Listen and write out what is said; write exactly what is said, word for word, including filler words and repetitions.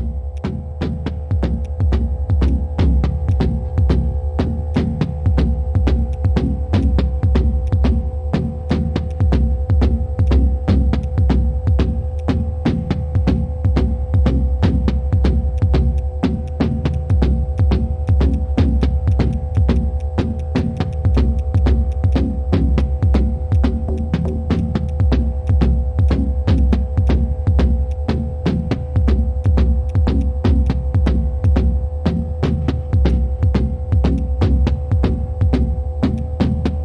(no speech)